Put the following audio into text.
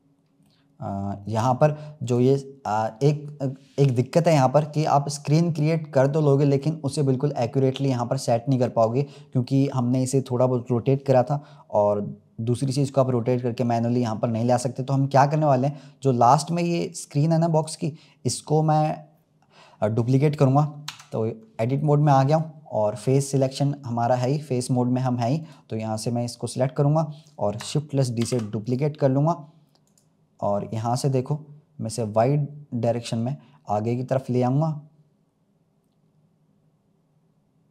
यहाँ पर जो ये एक दिक्कत है यहाँ पर कि आप स्क्रीन क्रिएट कर तो लोगे लेकिन उसे बिल्कुल एक्यूरेटली यहाँ पर सेट नहीं कर पाओगे, क्योंकि हमने इसे थोड़ा बहुत रोटेट करा था और दूसरी चीज़ को आप रोटेट करके मैनुअली यहाँ पर नहीं ला सकते। तो हम क्या करने वाले हैं, जो लास्ट में ये स्क्रीन है ना बॉक्स की, इसको मैं डुप्लीकेट करूँगा। तो एडिट मोड में आ गया हूँ और फेस सिलेक्शन हमारा है ही, फेस मोड में हम है ही। तो यहाँ से मैं इसको सिलेक्ट करूँगा और Shift+D से डुप्लीकेट कर लूँगा और यहाँ से देखो मैं इसे वाइड डायरेक्शन में आगे की तरफ ले आऊँगा